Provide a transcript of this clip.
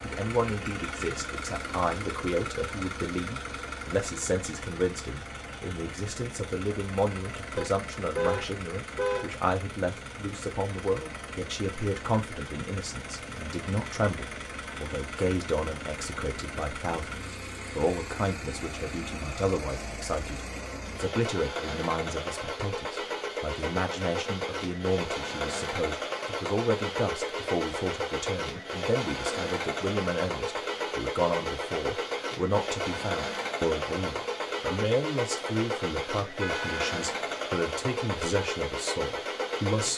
Can anyone indeed exist except I, the Creator, who would believe, unless his senses convinced him, in the existence of the living monument of presumption and rash ignorance which I had left loose upon the world? Yet she appeared confident in innocence, and did not tremble, although gazed on and execrated by thousands, for all the kindness which her beauty might otherwise have excited was obliterated in the minds of the spectators by the imagination of the enormity she was supposed. It was already dusk before we thought of returning, and then we discovered that William and Ernest, who had gone on before, were not to be found, or agreed. A man must flee from the popular conditions that have taken possession of his soul. He must